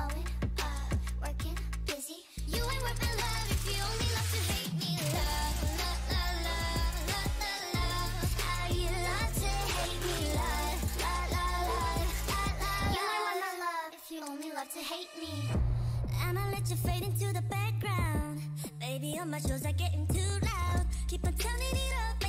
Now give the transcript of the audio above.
Blowing up, working, busy. You ain't worth my love if you only love to hate me. Love, love, love, love, love, love, love. How you love to hate me. Love, love, love, love, love, love. You ain't worth my love if you only love to hate me. I'ma let you fade into the background. Baby, all my shows are getting too loud. Keep on turning it up.